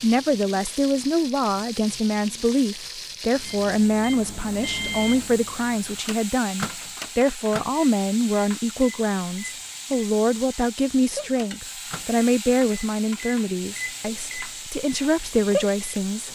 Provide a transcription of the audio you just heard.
Nevertheless, there was no law against a man's belief. Therefore, a man was punished only for the crimes which he had done. Therefore, all men were on equal grounds. O Lord, wilt thou give me strength, that I may bear with mine infirmities, to interrupt their rejoicings,